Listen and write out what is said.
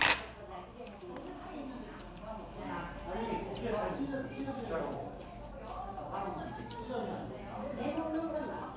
(no speech)